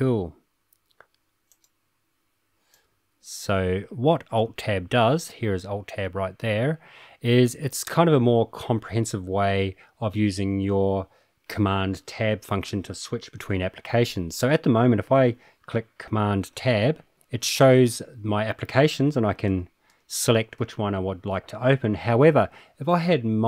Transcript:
Cool. So what Alt-Tab does, here is Alt-Tab right there, is it's kind of a more comprehensive way of using your Command Tab function to switch between applications. So at the moment, if I click Command Tab, it shows my applications and I can select which one I would like to open. However, if I had